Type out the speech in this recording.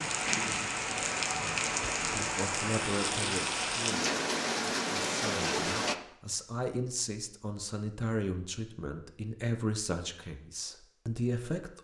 As I insist on sanitarium treatment in every such case. The effect